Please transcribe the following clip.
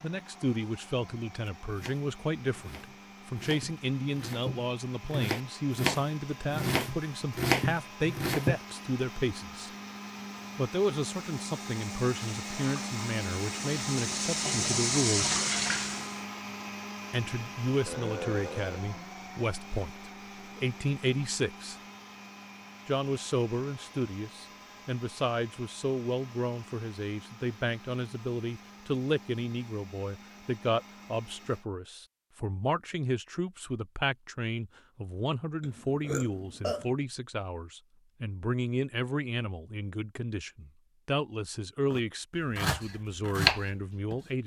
The next duty which fell to Lieutenant Pershing was quite different. From chasing Indians and outlaws on the plains, he was assigned to the task of putting some half-baked cadets through their paces. But there was a certain something in Pershing's appearance and manner which made him an exception to the rule. Entered U.S. Military Academy, West Point, 1886. John was sober and studious, and besides was so well grown for his age that they banked on his ability to lick any Negro boy that got obstreperous for marching his troops with a pack train of 140 mules in 46 hours, and bringing in every animal in good condition. Doubtless his early experience with the Missouri brand of mule aided